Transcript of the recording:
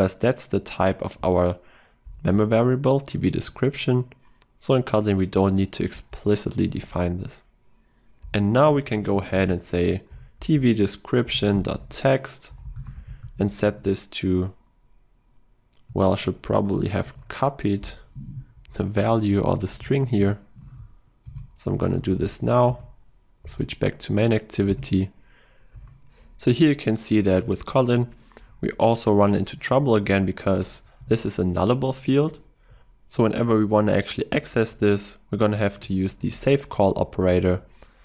as that's the type of our memory variable, TB description. So in Kotlin, we don't need to explicitly define this. And now we can go ahead and say TB description.text and set this to, well, I should probably have copied the value or the string here. So I'm going to do this now, switch back to main activity. So here you can see that with Kotlin, we also run into trouble again because this is a nullable field. So whenever we want to actually access this, we're going to have to use the save call operator.